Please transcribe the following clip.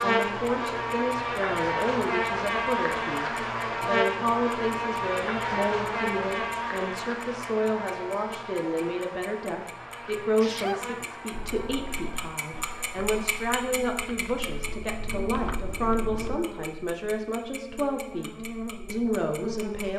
Fort Dennis Brown only reaches a quarter feet, and the pollen places where enough mold accumulates and the surface soil has washed in and made a better depth, it grows from 6 feet to 8 feet high, and when straggling up through bushes to get to the light, a frond will sometimes measure as much as 12 feet. In rows and pale